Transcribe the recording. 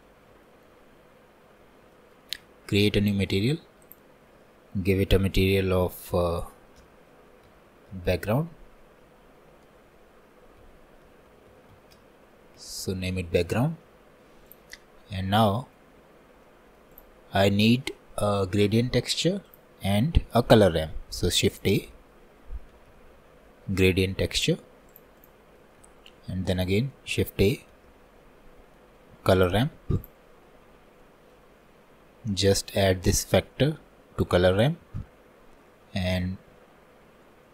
Create a new material, give it a material of background. So name it background, and now I need a gradient texture and a color ramp. So Shift A, gradient texture, and then again Shift A, color ramp. Just add this factor to color ramp and